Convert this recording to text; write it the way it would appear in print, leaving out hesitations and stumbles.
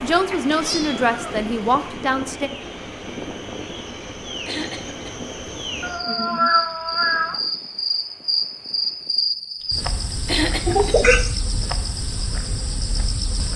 Jones was no sooner dressed than he walked downstairs.